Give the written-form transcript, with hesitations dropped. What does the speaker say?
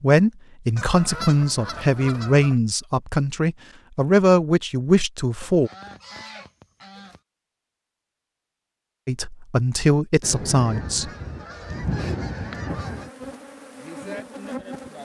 When, in consequence of heavy rains upcountry, a river which you wish to ford, wait until it subsides.